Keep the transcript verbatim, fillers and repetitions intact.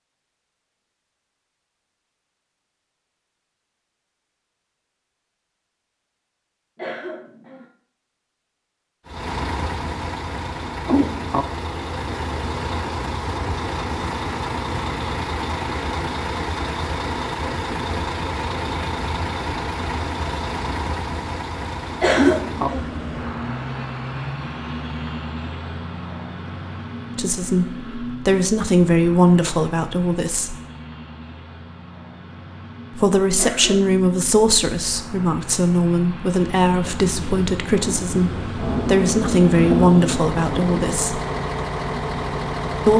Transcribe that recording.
There is nothing very wonderful about all this. For the reception room of a sorceress, remarked Sir Norman, with an air of disappointed criticism, there is nothing very wonderful about all this.